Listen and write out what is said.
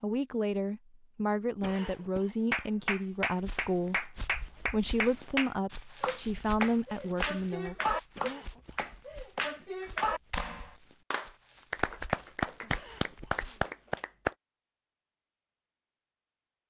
A week later, Margaret learned that Rosie and Katie were out of school. When she looked them up, she found them at work in the mills.